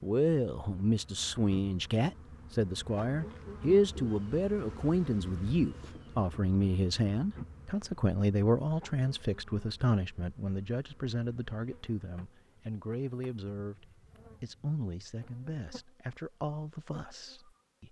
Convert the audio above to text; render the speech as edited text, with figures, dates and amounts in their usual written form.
"Well, Mr. Swinge Cat," said the squire, "here's to a better acquaintance with you," offering me his hand. Consequently, they were all transfixed with astonishment when the judges presented the target to them, and gravely observed, "It's only second best, after all the fuss."